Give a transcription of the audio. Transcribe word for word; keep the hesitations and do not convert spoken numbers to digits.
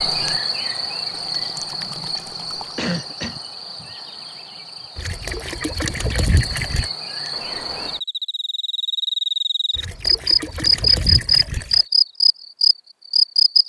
(no speech)